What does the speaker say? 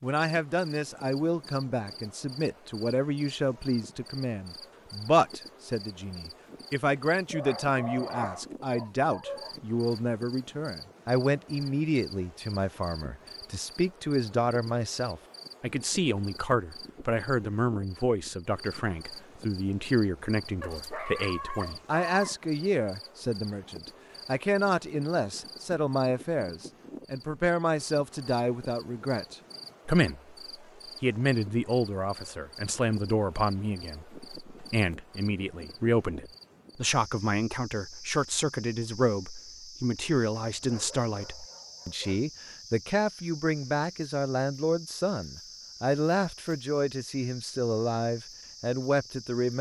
When I have done this, I will come back and submit to whatever you shall please to command. But, said the genie, if I grant you the time you ask, I doubt you will never return. I went immediately to my farmer to speak to his daughter myself. I could see only Carter, but I heard the murmuring voice of Dr. Frank through the interior connecting door to A20. I ask a year, said the merchant. I cannot, in less, settle my affairs, and prepare myself to die without regret. Come in. He admitted the older officer and slammed the door upon me again, and immediately reopened it. The shock of my encounter short-circuited his robe. He materialized in the starlight. The calf you bring back is our landlord's son. I laughed for joy to see him still alive, and wept at the remembrance